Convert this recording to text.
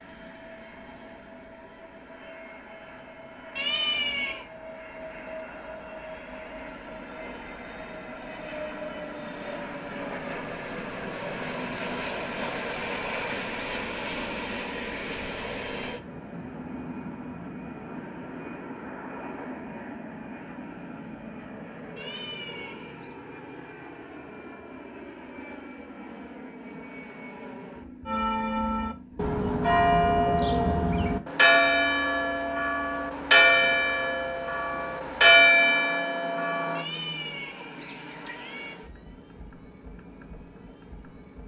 (no speech)